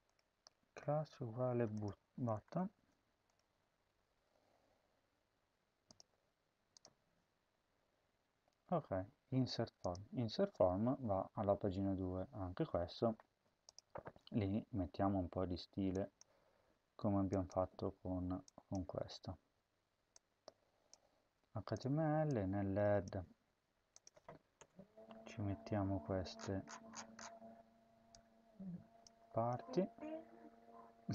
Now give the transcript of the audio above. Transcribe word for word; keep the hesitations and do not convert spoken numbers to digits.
class uguale button, ok, insert form. Insert form va alla pagina due, anche questo lì mettiamo un po' di stile come abbiamo fatto con, con questo. H T M L, nell'head ci mettiamo queste parti.